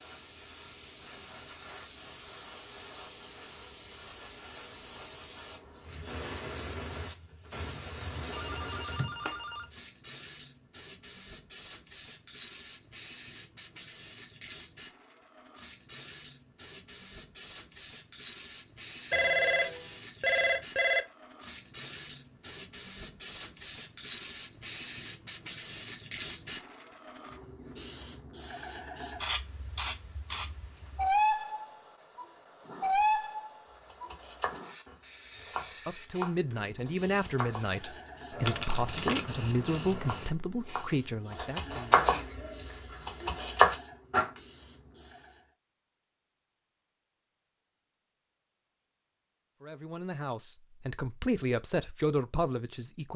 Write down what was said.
Up till midnight, and even after midnight. Is it possible that a miserable, contemptible creature like that can... For everyone in the house, and completely upset Fyodor Pavlovich's equal